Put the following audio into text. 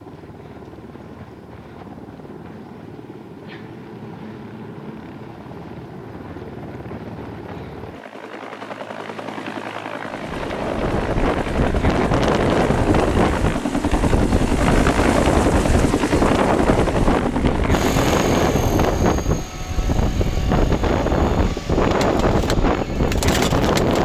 (no speech)